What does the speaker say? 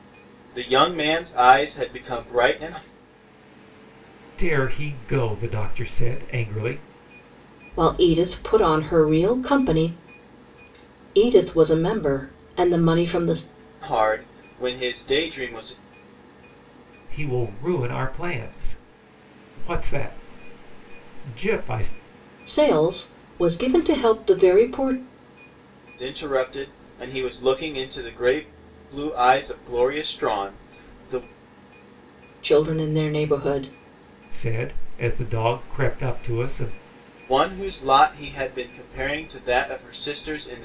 The young man's eyes had become bright and... "Dare he go?" the doctor said angrily. While Edith put on her real company. Edith was a member, and the money from the... hard when his daydream was... "He will ruin our plans." "What's that?" "Gyp, I..." Sales was given to help the very poor... Interrupted, and he was looking into the great blue eyes of Gloria Strawn, the... children in their neighborhood, said, as the dog crept up to us, and... one whose lot he had been comparing to that of her sisters in